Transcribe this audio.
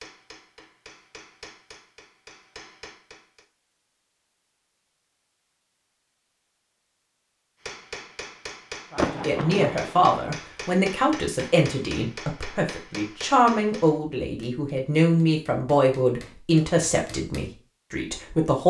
To get near her father when the Countess of Enterdean, a perfectly charming old lady who had known me from boyhood, intercepted me. With the whole